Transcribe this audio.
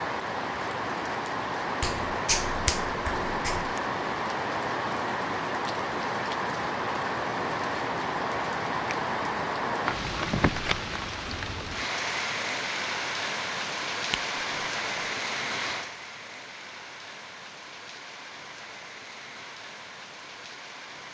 (no speech)